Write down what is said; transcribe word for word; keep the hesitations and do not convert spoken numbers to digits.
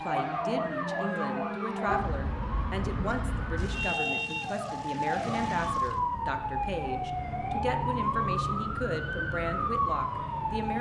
flight did reach England through a traveler, and at once the British government requested the American ambassador, Doctor Page, to get what information he could from Brand Whitlock, the American